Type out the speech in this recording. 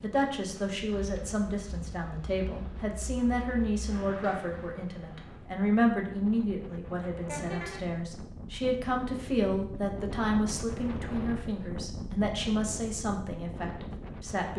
The Duchess, though she was at some distance down the table, had seen that her niece and Lord Rufford were intimate, and remembered immediately what had been said upstairs. She had come to feel that the time was slipping between her fingers, and that she must say something effective. Sat